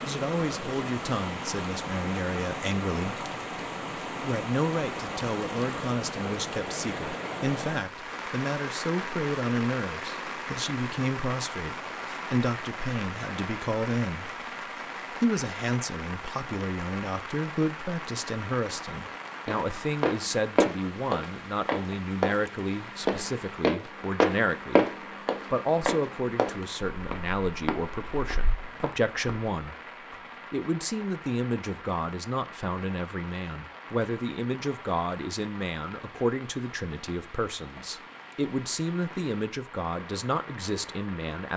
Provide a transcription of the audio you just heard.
"You should always hold your tongue," said Miss Berengaria, angrily. "You had no right to tell what Lord Conniston wished kept secret." In fact, the matter so preyed on her nerves that she became prostrate, and Dr. Payne had to be called in. He was a handsome and popular young doctor who had practiced in Hurseton. Now, a thing is said to be one not only numerically, specifically, or generically, but also according to a certain analogy or proportion. Objection 1. It would seem that the image of God is not found in every man, whether the image of God is in man according to the Trinity of persons. It would seem that the image of God does not exist in man